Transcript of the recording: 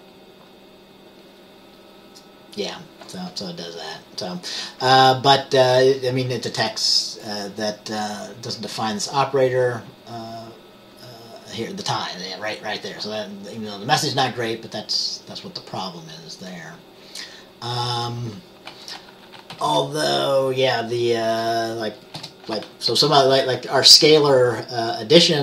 Yeah, so it does that. So, but I mean, it detects that doesn't define this operator here, the time, yeah, right there. So that, even though the message is not great, but that's what the problem is there. Although, yeah, the so some like our scalar addition